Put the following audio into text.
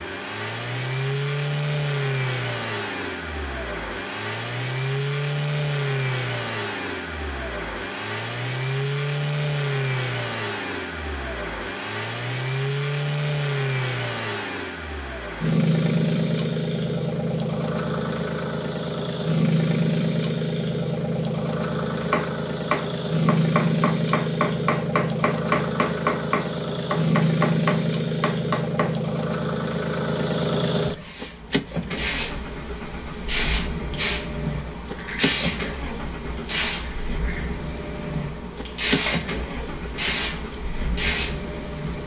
(no speech)